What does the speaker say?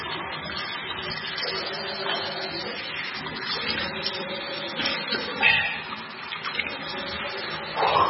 (no speech)